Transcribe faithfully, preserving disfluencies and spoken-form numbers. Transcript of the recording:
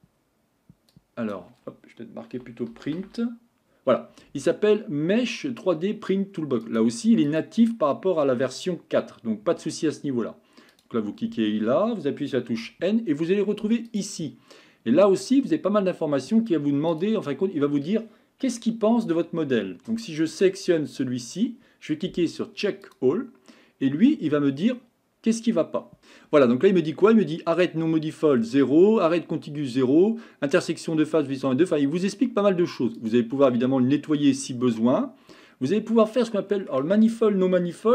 Alors, hop, je vais peut-être marquer plutôt print. Voilà, il s'appelle Mesh trois D Print Toolbox. Là aussi, il est natif par rapport à la version quatre, donc pas de souci à ce niveau-là. Donc là, vous cliquez là, vous appuyez sur la touche N et vous allez retrouver ici. Et là aussi, vous avez pas mal d'informations qui va vous demander, en fin de compte, il va vous dire qu'est-ce qu'il pense de votre modèle. Donc si je sélectionne celui-ci, je vais cliquer sur Check All et lui, il va me dire qu'est-ce qui ne va pas. Voilà, donc là, il me dit quoi? Il me dit arrête non modifold zéro, arrête contigu zéro, intersection de phase huit cent vingt-deux. Enfin, il vous explique pas mal de choses. Vous allez pouvoir évidemment le nettoyer si besoin. Vous allez pouvoir faire ce qu'on appelle alors, le manifold, non manifold.